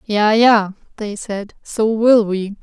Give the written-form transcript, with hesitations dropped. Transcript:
Yeah, they said, so will we.